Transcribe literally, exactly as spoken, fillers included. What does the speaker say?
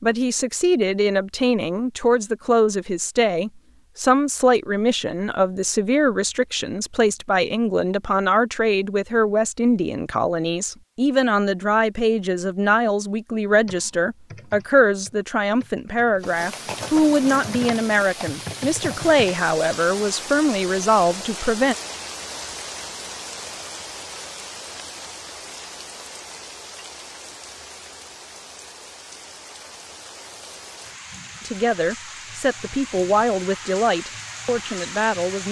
but he succeeded in obtaining, towards the close of his stay, some slight remission of the severe restrictions placed by England upon our trade with her West Indian colonies. Even on the dry pages of Niles' Weekly Register occurs the triumphant paragraph, "Who would not be an American?" Mister Clay, however, was firmly resolved to prevent together, set the people wild with delight. Fortunate battle was